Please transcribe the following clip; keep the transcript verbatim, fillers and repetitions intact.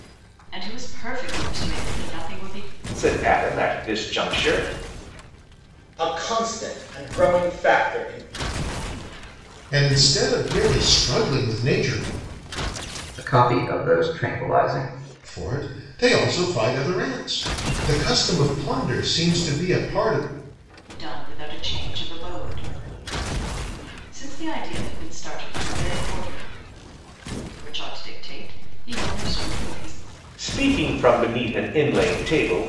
And who is perfectly persuaded that nothing will be... said Adam at this juncture. A constant and growing factor in... And instead of merely struggling with nature... a copy of those tranquilizing. For it, they also fight other ants. The custom of plunder seems to be a part of... done without a change of abode. Since the idea had been started from their order, which ought to dictate, even more so. Speaking from beneath an inlaid table,